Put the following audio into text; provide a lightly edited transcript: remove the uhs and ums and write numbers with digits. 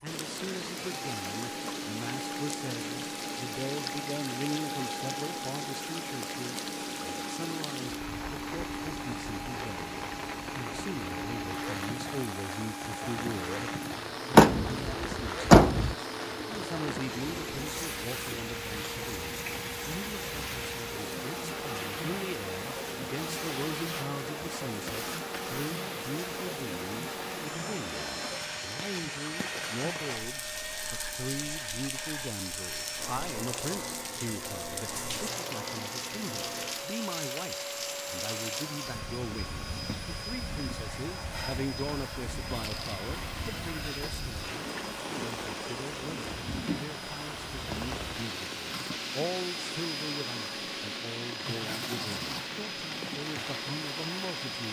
And as soon as it was done, the Mass was said, the bells began ringing from several far-distant churches, and at sunrise the corpse was decently buried. And soon they were friends always used to reward. One summer's evening, the Prince was walking on the banks of the lake, when he looked up and saw his great spire in the air, against the rosy clouds of the sunset, three beautiful beings with wings, flying through, nor birds, but three beautiful damsels. I am a prince, he replied. This is like another kingdom. Be my wife, and I will give you back your ring. The three princesses, having drawn up their supply of power, prepared for their snow, and went back to their dwelling. Their palace was most beautiful, all silver without, and all gold within. There was the hum of a multitude